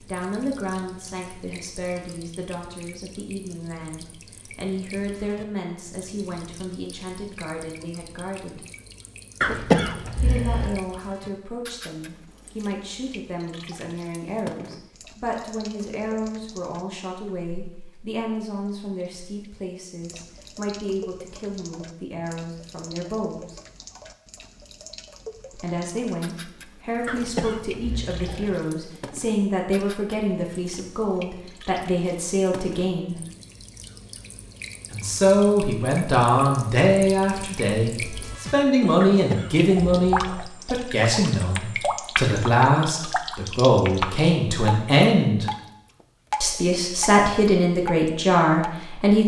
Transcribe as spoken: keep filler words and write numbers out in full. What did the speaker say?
Down on the ground sank the Hesperides, the daughters of the evening land, and he heard their laments as he went from the enchanted garden they had guarded. He did not know how to approach them. He might shoot at them with his unerring arrows, but when his arrows were all shot away, the Amazons from their steep places might be able to kill him with the arrows from their bows. And as they went, Heracles spoke to each of the heroes, saying that they were forgetting the fleece of gold that they had sailed to gain. And so he went on day after day, spending money and giving money, but getting none, till at last the gold came to an end. Theseus sat hidden in the great jar, and he